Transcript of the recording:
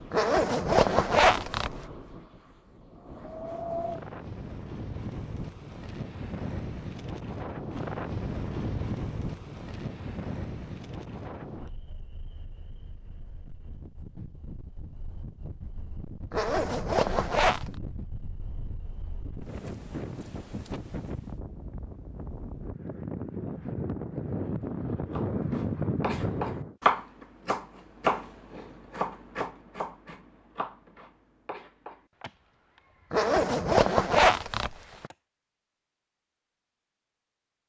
(no speech)